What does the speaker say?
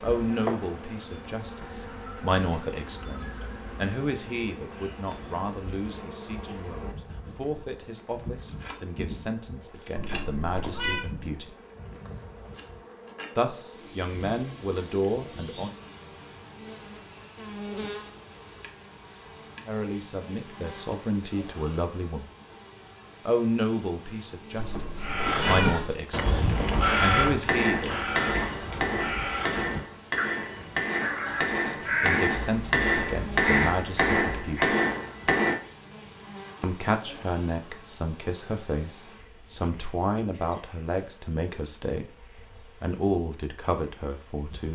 O noble piece of justice, mine author exclaims, and who is he that would not rather lose his seat and robes, forfeit his office, than give sentence against the majesty of beauty? Thus young men will adore and voluntarily submit their sovereignty to a lovely woman. O noble piece of justice, mine author exclaims, and who is he that give sentence against the majesty of beauty? Some catch her neck, some kiss her face, some twine about her legs to make her stay, and all did covet her for to